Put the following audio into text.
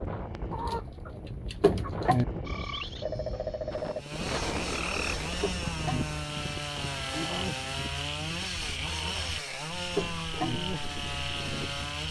(no speech)